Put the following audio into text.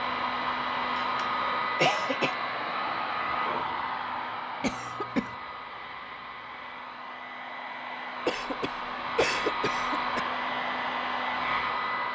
(no speech)